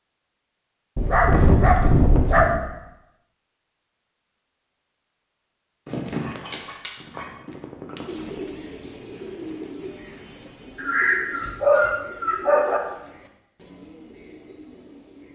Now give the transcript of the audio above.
(no speech)